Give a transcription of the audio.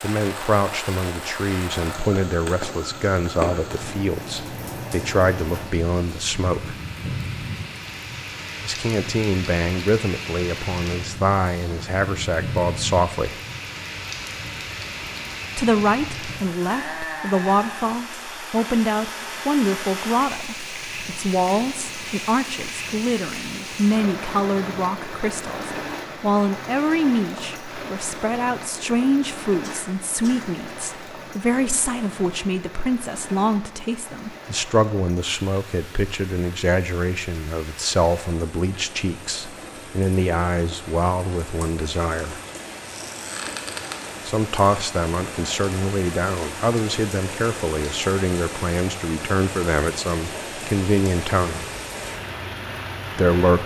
The men crouched among the trees and pointed their restless guns out at the fields. They tried to look beyond the smoke. His canteen banged rhythmically upon his thigh, and his haversack bobbed softly. To the right and left of the waterfall opened out a wonderful grotto, its walls and arches glittering with many-colored rock crystals, while in every niche were spread out strange fruits and sweetmeats, the very sight of which made the princess long to taste them. The struggle in the smoke had pictured an exaggeration of itself on the bleached cheeks and in the eyes wild with one desire. Some tossed them unconcernedly down, others hid them carefully, asserting their plans to return for them at some convenient time. There lurked